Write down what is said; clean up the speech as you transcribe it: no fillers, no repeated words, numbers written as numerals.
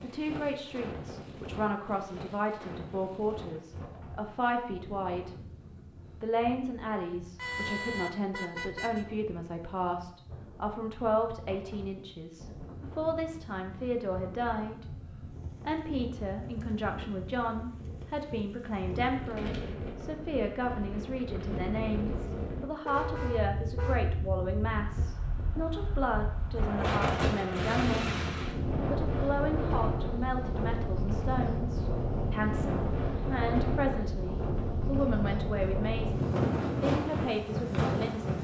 The two great streets, which run across and divide it into four quarters, are 5 feet wide. The lanes and alleys, which I could not enter, but only viewed them as I passed, are from 12 to 18 inches. Before this time Theodore had died, and Peter, in conjunction with John, had been proclaimed emperor, Sophia governing as regent in their names. For the heart of the earth is a great wallowing mass, not of blood as in the hearts of men and animals, but of glowing hot melted metals and stones. Handsome, and presently the woman went away with Maisie, leaving her papers with Mr. Lindsey.